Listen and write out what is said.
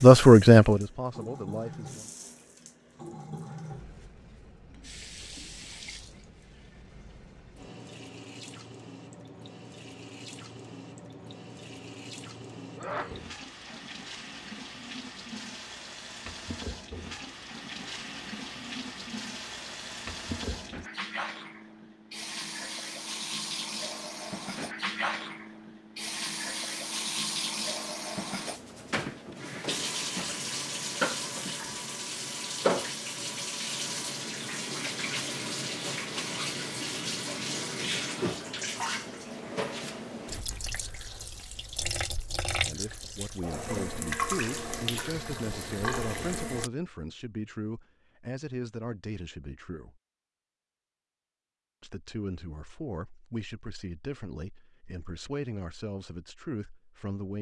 Thus, for example, it is possible that life is... What we impose to be true, it is just as necessary that our principles of inference should be true as it is that our data should be true. That 2 and 2 are 4, we should proceed differently in persuading ourselves of its truth from the way